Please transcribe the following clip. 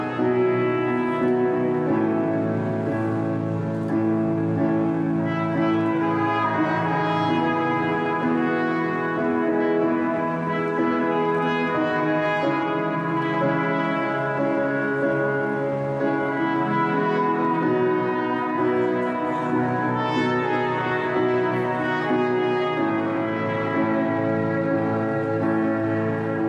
(no speech)